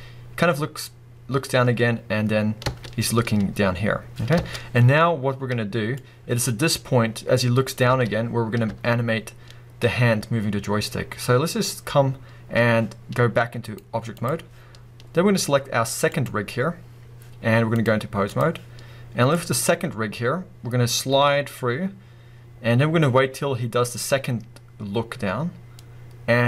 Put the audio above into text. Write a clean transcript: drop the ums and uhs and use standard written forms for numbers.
kind of looks down again, and then he's looking down here, okay? And now what we're gonna do is at this point, as he looks down again, where we're gonna animate the hand moving the joystick. So let's just come and go back into object mode. Then we're gonna select our second rig here, and we're gonna go into pose mode. And with the second rig here, we're gonna slide through, and then we're gonna wait till he does the second look down.